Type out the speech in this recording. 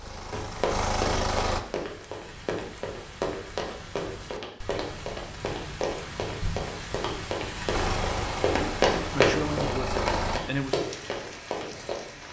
And it was